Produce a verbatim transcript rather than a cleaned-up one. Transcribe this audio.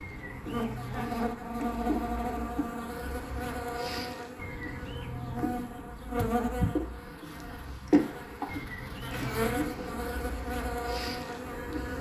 (no speech)